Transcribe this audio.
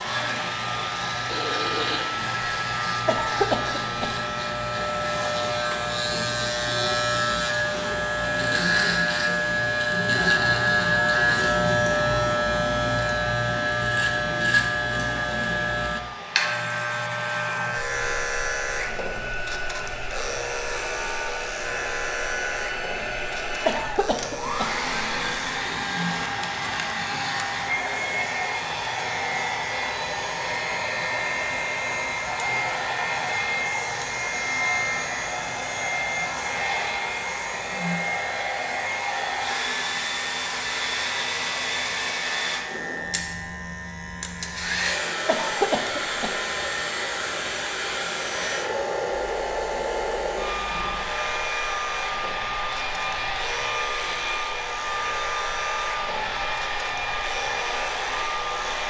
(no speech)